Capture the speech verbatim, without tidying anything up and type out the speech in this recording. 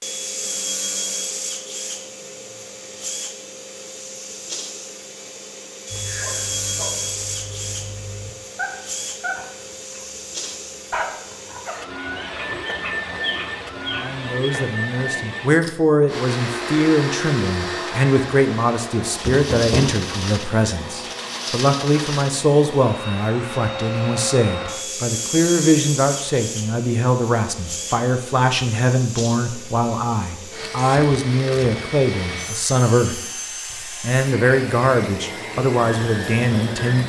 Wherefore it was in fear and trembling, and with great modesty of spirit, that I entered from your presence. But luckily for my soul's welfare, I reflected and was saved. By the clearer vision vouchsafing, I beheld Erasmus, fire flashing heaven born, while I, I was merely a clay born, a son of earth. And the very garb which otherwise would have damned me ten